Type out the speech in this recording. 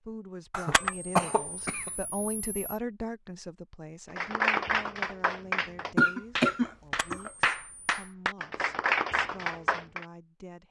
Food was brought me at intervals, but owing to the utter darkness of the place, I do not know whether I lay there days or weeks or months, skulls and dried dead